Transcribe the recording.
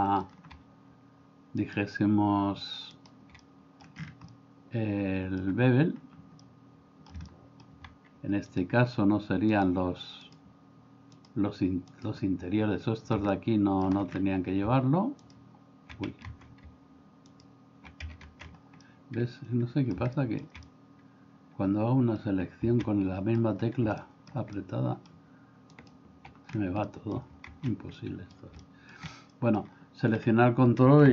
dijésemos el bevel. En este caso no serían los interiores, estos de aquí no tenían que llevarlo. Uy. ¿Ves? No sé qué pasa, que cuando hago una selección con la misma tecla apretada se me va todo. Imposible esto. Bueno, seleccionar control